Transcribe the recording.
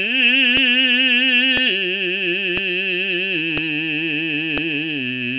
(no speech)